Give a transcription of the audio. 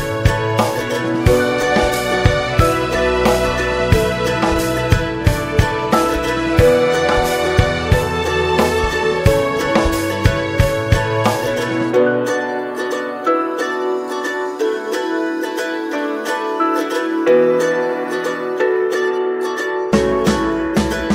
(no speech)